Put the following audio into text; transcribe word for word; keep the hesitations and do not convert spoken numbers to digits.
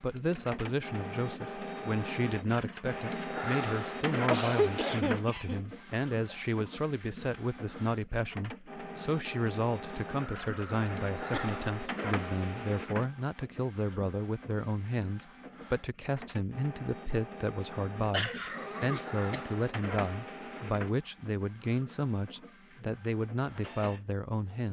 But this opposition of Joseph, when she did not expect it, made her still more violent in her love to him; and as she was sorely beset with this naughty passion, so she resolved to compass her design by a second attempt; with them, therefore, not to kill their brother with their own hands, but to cast him into the pit that was hard by, and so to let him die; by which they would gain so much, that they would not defile their own hands.